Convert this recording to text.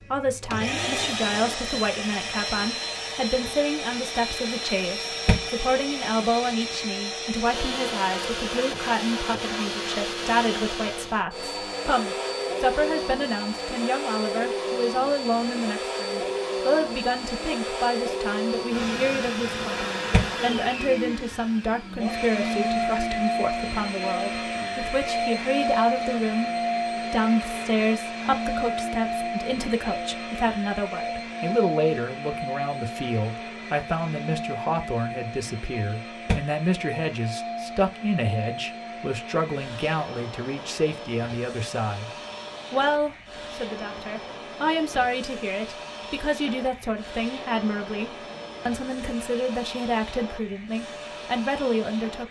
All this time, Mr. Giles, with the white nightcap on, had been sitting on the steps of the chaise, supporting an elbow on each knee, and wiping his eyes with a blue cotton pocket handkerchief dotted with white spots. "Come, supper has been announced, and young Oliver, who is all alone in the next room, will have begun to think by this time that we have wearied of his company, and entered into some dark conspiracy to thrust him forth upon the world." With which he hurried out of the room, down the stairs, up the coach steps, and into the coach, without another word. A little later, looking around the field, I found that Mr. Hawthorne had disappeared, and that Mr. Hedges, stuck in a hedge, was struggling gallantly to reach safety on the other side. "Well," said the doctor, "I am sorry to hear it, because you do that sort of thing admirably." The gentleman considered that she had acted prudently, and readily undertook